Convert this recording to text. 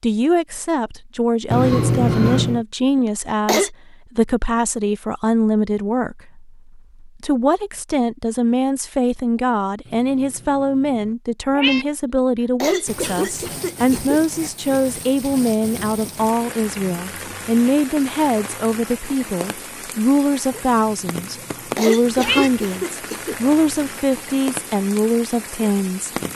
Do you accept George Eliot's definition of genius as the capacity for unlimited work? To what extent does a man's faith in God and in his fellow men determine his ability to win success? And Moses chose able men out of all Israel, and made them heads over the people, rulers of thousands, rulers of hundreds, rulers of 50s, and rulers of 10s.